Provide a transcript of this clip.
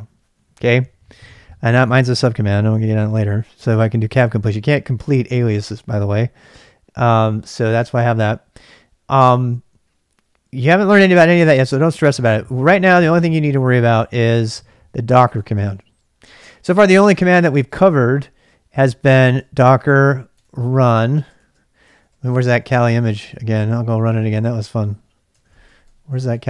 Okay. And that mine's a subcommand. I'm going to get on it later. So if I can do cab complete, you can't complete aliases, by the way. So that's why I have that. You haven't learned about any of that yet, so don't stress about it. Right now, the only thing you need to worry about is the Docker command. So far, the only command that we've covered has been Docker run. Where's that Kali image again? I'll go run it again. That was fun. Where's that Kali?